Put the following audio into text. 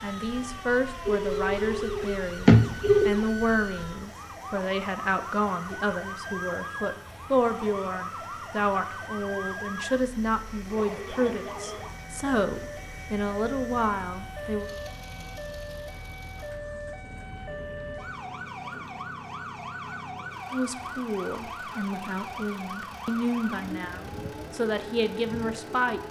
And these first were the riders of berries, and the Whirrings, for they had outgone the others who were afoot. Thorbjorn, thou art old, and shouldest not be void of prudence. So, in a little while, they will... It was cool and without wind, noon by now, so that he had given respite